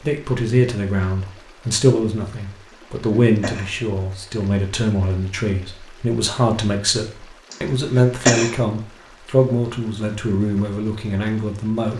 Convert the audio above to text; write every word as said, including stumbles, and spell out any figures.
Dick put his ear to the ground, and still there was nothing, but the wind, to be sure, still made a turmoil in the trees, and it was hard to make certain. It was at length fairly calm. Throgmorton was led to a room overlooking an angle of the moat